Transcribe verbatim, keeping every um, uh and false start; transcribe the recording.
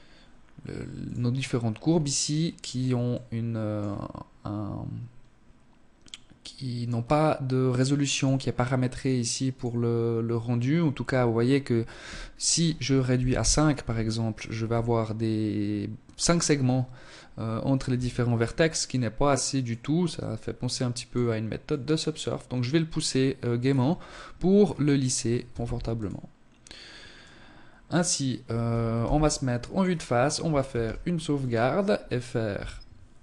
le, nos différentes courbes ici qui ont une euh, un, qui n'ont pas de résolution qui est paramétrée ici pour le, le rendu. En tout cas, vous voyez que si je réduis à cinq par exemple, je vais avoir des cinq segments euh, entre les différents vertex, ce qui n'est pas assez du tout. Ça fait penser un petit peu à une méthode de subsurf. Donc je vais le pousser euh, gaiement pour le lisser confortablement. Ainsi, euh, on va se mettre en vue de face, on va faire une sauvegarde, F R